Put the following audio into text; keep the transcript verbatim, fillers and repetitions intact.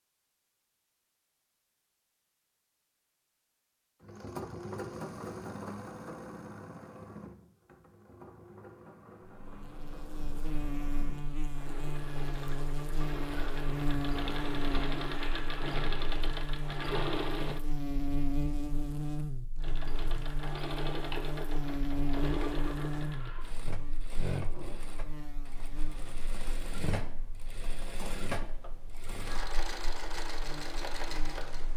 (no speech)